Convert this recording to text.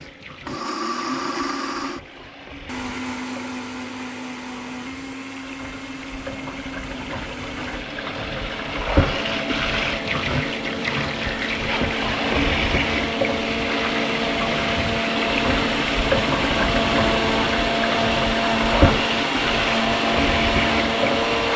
(no speech)